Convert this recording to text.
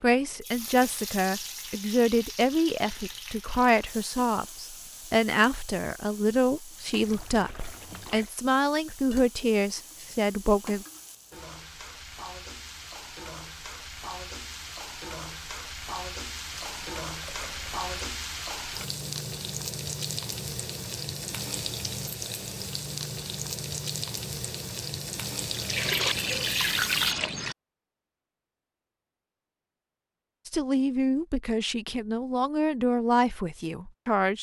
Grace and Jessica exerted every effort to quiet her sobs, and after a little she looked up, and smiling through her tears, said brokenly, to leave you because she can no longer endure life with you. Charged